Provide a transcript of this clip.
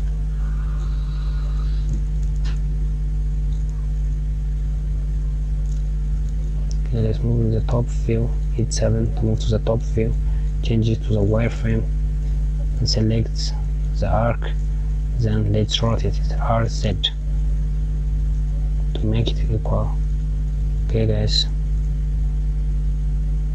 Okay, let's move in the top view, hit 7 to move to the top view, change it to the wireframe and select the arc, then let's rotate it RZ to make it equal. Okay guys,